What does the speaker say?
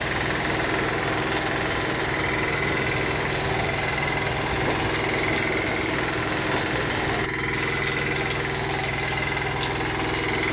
(no speech)